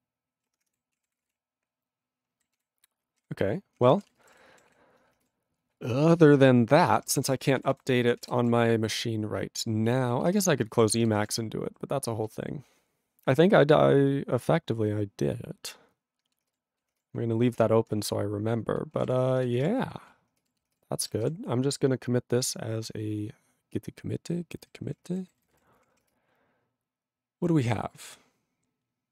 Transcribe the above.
Okay, well, other than that, since I can't update it on my machine right now, I guess I could close Emacs and do it, but that's a whole thing. I think I effectively did it. I'm going to leave that open so I remember, but yeah, that's good. I'm just going to commit this as a get the commit. What do we have?